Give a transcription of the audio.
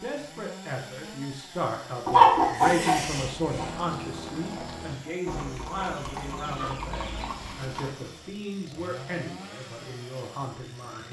desperate effort, you start up, breaking from a sort of conscious sleep and gazing wildly around the bed, as if the fiends were anywhere but in your haunted mind.